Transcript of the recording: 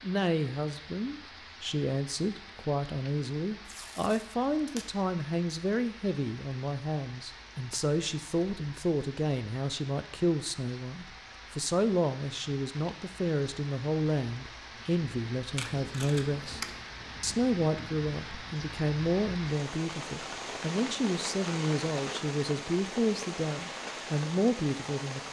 "Nay, husband," she answered, quite uneasily. "I find the time hangs very heavy on my hands." And so she thought and thought again how she might kill Snow White, for so long as she was not the fairest in the whole land, envy let her have no rest. Snow White grew up and became more and more beautiful, and when she was 7 years old she was as beautiful as the day, and more beautiful than the